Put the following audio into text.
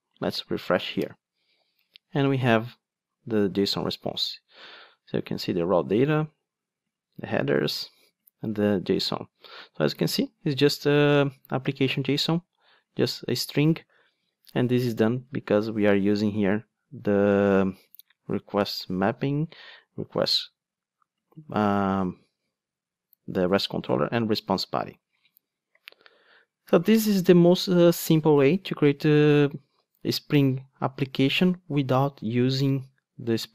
Let's refresh here. And we have the JSON response. So you can see the raw data, the headers, and the JSON. So as you can see, it's just application JSON, just a string, and this is done because we are using here the request mapping, the REST controller, and response body. So this is the most simple way to create a Spring application without using the